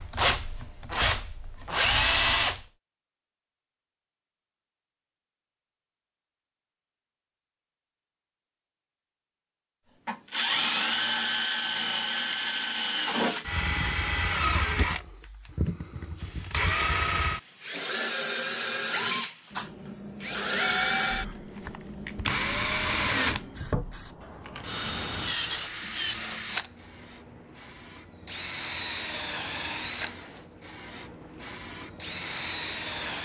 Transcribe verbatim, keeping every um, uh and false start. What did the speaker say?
(no speech)